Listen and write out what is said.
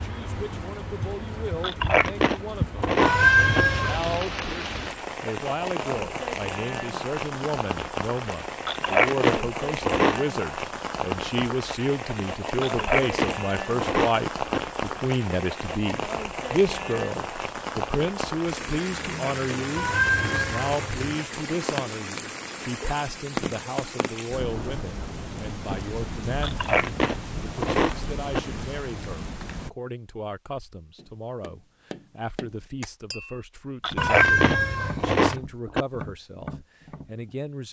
Choose which one of the bull you will, any one of them. Shout, a wily bull, by name a certain woman, Noma, the ward of Hokosa the wizard, and she was sealed to me to fill the place of my first wife, the queen that is to be. This girl, the prince who was pleased to honor you, is now pleased to dishonor you. She passed into the house of the royal women, and by your command, King, it behoves that I should marry her, according to our customs, tomorrow, after the feast of the first fruits is ended." She seemed to recover herself, and again resumed